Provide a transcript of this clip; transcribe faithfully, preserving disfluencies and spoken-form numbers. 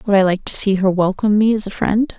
Would I like to see her welcome me as a friend?